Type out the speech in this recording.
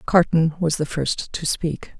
Carton was the first to speak.